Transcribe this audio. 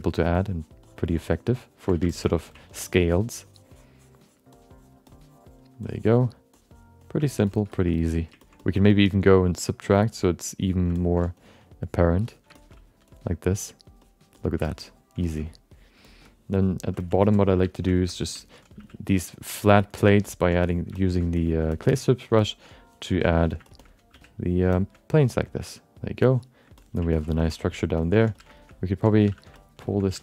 to add and pretty effective for these sort of scales. There you go. Pretty simple, pretty easy. We can maybe even go and subtract so it's even more apparent. Like this. Look at that. Easy. Then at the bottom what I like to do is just these flat plates by using the clay strips brush to add the planes like this. There you go. Then we have the nice structure down there. We could probably pull this